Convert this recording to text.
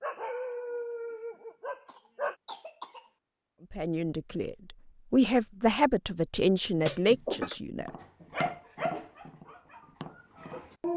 The companion declared. "We have the habit of attention at lectures, you know."